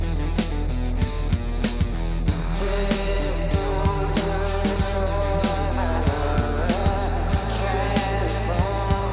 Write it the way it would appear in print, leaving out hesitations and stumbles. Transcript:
(no speech)